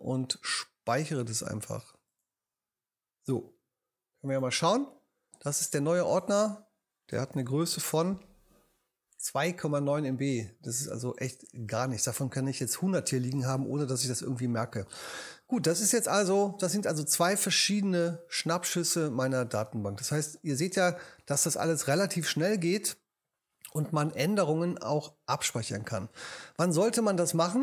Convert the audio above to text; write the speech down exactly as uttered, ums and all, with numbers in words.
und speichere das einfach. So, können wir ja mal schauen. Das ist der neue Ordner. Der hat eine Größe von zwei Komma neun Megabyte. Das ist also echt gar nichts. Davon kann ich jetzt hundert hier liegen haben, ohne dass ich das irgendwie merke. Gut, das ist jetzt also, das sind also zwei verschiedene Schnappschüsse meiner Datenbank. Das heißt, ihr seht ja, dass das alles relativ schnell geht und man Änderungen auch abspeichern kann. Wann sollte man das machen?